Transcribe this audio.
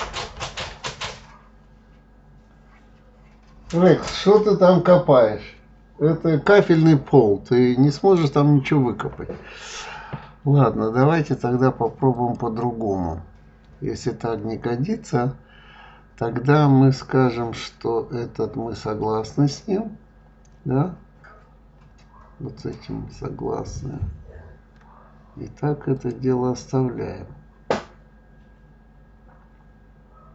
Рекс, что ты там копаешь? Это кафельный пол, ты не сможешь там ничего выкопать. Ладно, давайте тогда попробуем по-другому. Если так не годится, тогда мы скажем, что этот мы согласны с ним. Да? Вот с этим согласны. И так это дело оставляем.